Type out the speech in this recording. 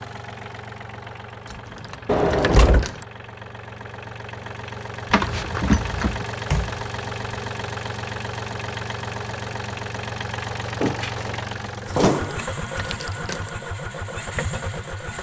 (no speech)